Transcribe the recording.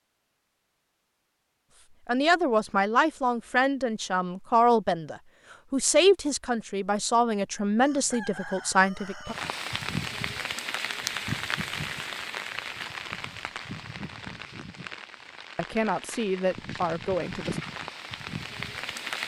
And the other was my lifelong friend and chum, Carl Bender, who saved his country by solving a tremendously difficult scientific problem. I cannot see that are going to the...